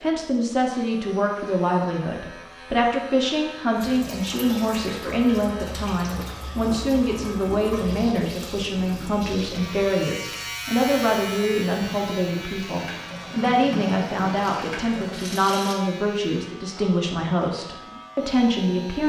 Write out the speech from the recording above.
hence the necessity to work for their livelihood. But after fishing, hunting, and shooting horses for any length of time, one soon gets into the ways and manners of fishermen, hunters, and farriers, and other rather rude and uncultivated people. And that evening I found out that temperance was not among the virtues that distinguished my host. Attention, the appearance